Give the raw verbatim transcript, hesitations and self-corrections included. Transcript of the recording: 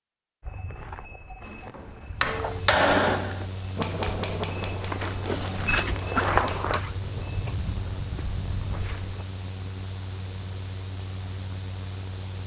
(no speech)